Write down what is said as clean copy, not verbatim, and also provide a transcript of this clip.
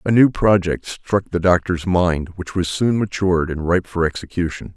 A new project struck the doctor's mind, which was soon matured and ripe for execution.